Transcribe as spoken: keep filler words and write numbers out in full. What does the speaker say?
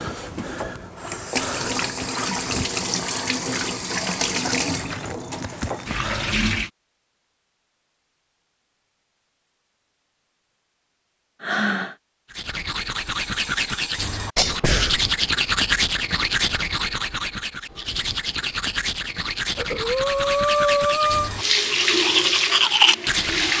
(no speech)